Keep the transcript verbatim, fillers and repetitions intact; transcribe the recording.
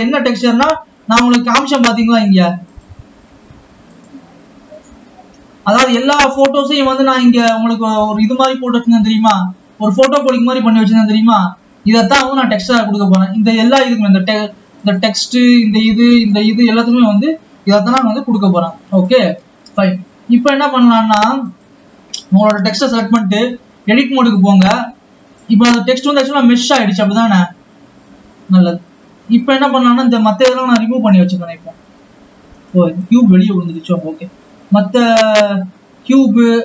என்ன டெக்ஸ்சர்னா நான் உங்களுக்கு காமிச்சேன் பாத்தீங்களா இங்க, அதாவது எல்லா போட்டோஸையும் வந்து நான் இங்க உங்களுக்கு ஒரு இது மாதிரி போட்டு வச்சிருந்தேன் தெரியுமா, ஒரு போட்டோ கோடிங் மாதிரி பண்ணி வச்சிருந்தேன் தெரியுமா, இதைத்தான் வந்து நான் டெக்ஸ்டா கொடுக்க போறேன். இந்த எல்லா இதுக்குமே இந்த இந்த டெக்ஸ்ட் இந்த இது இந்த இது எல்லாத்துக்குமே வந்து இதைத்தான் நான் வந்து கொடுக்க போறேன். Okay fine. இப்போ என்ன பண்ணலாம்னா உங்களோட டெக்ஸ்ட்டை செலக்ட் பண்ணிட்டு எடிட் மோடுக்கு போங்க. இப்போ அந்த டெக்ஸ்ட் வந்து ஆக்சுவலாக மெஷ் ஆயிடுச்சு அப்படிதானே, நல்லது. இப்போ என்ன பண்ணலாம்னா இந்த மற்ற இதெல்லாம் நான் ரிமூவ் பண்ணி வச்சுக்கிறேன். இப்போ ஓ கியூப் வெளியே விழுந்துருச்சோ, ஓகே. மற்ற கியூபு